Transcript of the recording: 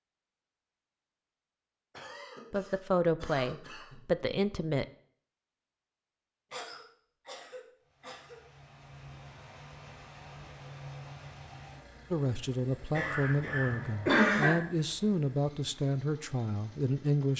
of the photoplay, but the intimate. Arrested on a platform in Oregon and is soon about to stand her trial in an English